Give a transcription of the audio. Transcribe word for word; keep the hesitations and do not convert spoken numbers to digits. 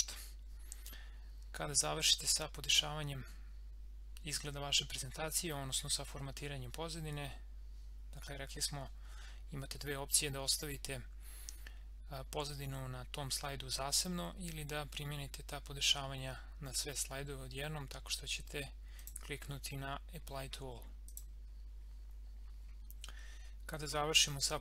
Kada završite sa podešavanjem izgleda vaše prezentacije, odnosno sa formatiranjem pozadine, dakle rekli smo imate dve opcije da ostavite pozadinu na tom slajdu zasebno ili da primijenite ta podešavanja na sve slajdove odjednom tako što ćete kliknuti na Apply to All. Kada završimo sa